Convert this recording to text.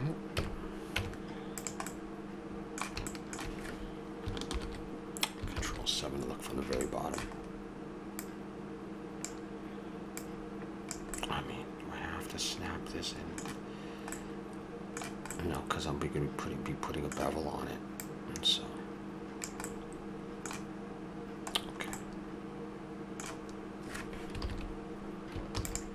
Control 7 to look from the very bottom. I mean, do I have to snap this in? No, because I'm going to be putting a bevel on it, and so.